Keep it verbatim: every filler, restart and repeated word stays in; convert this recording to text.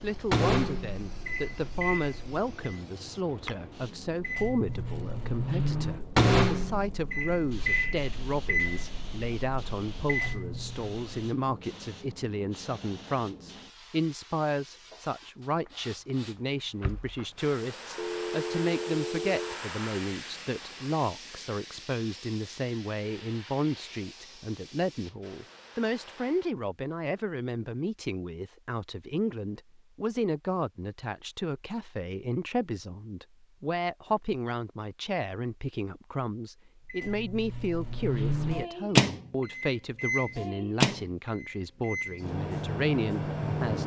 Little wonder then that the farmers welcomed the slaughter of so formidable a competitor. The sight of rows of dead robins laid out on poulterers' stalls in the markets of Italy and southern France inspires such righteous indignation in British tourists as to make them forget for the moment that larks are exposed in the same way in Bond Street and at Leadenhall. The most friendly robin I ever remember meeting with out of England was in a garden attached to a cafe in Trebizond, where, hopping round my chair and picking up crumbs, it made me feel curiously at home. The fate of the robin in Latin countries bordering the Mediterranean has